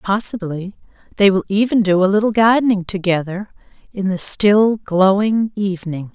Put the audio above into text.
Possibly they will even do a little gardening together in the still, glowing evening.